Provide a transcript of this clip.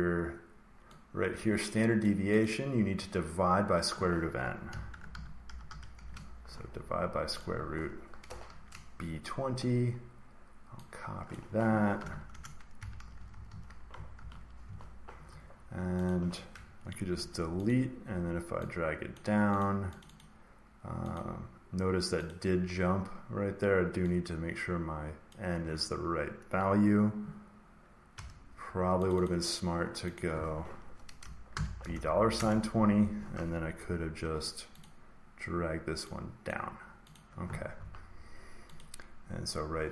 Right here, standard deviation, you need to divide by square root of n. So divide by square root b20. I'll copy that. And I could just delete, and then if I drag it down, notice that did jump right there. I do need to make sure my n is the right value. Probably would have been smart to go $$20, and then I could have just dragged this one down. Okay. And so right